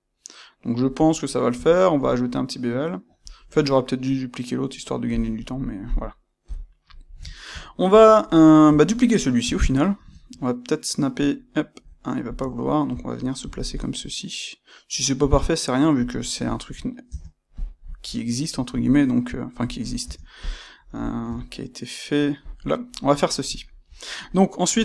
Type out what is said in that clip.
Donc je pense que ça va le faire, on va ajouter un petit bevel. En fait, j'aurais peut-être dû dupliquer l'autre, histoire de gagner du temps, mais voilà. On va dupliquer celui-ci au final. On va peut-être snapper, hop, il va pas vouloir, donc on va venir se placer comme ceci. Si c'est pas parfait, c'est rien, vu que c'est un truc qui existe, entre guillemets, donc, qui existe, qui a été fait, là, on va faire ceci. Donc ensuite,